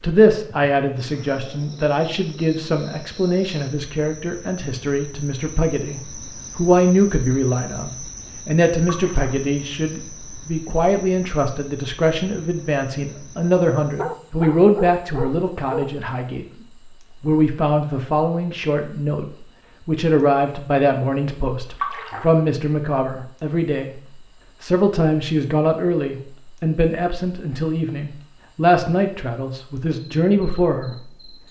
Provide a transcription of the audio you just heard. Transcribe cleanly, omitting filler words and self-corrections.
To this I added the suggestion that I should give some explanation of his character and history to Mr. Peggotty, who I knew could be relied on, and that to Mr. Peggotty should be quietly entrusted the discretion of advancing another 100. But we rode back to her little cottage at Highgate, where we found the following short note, which had arrived by that morning's post, from Mr. Micawber, every day. Several times she has gone out early, and been absent until evening. Last night, Traddles, with this journey before her,